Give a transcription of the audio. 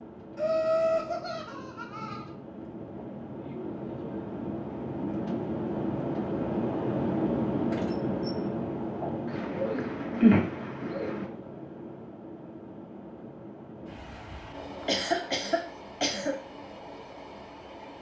(no speech)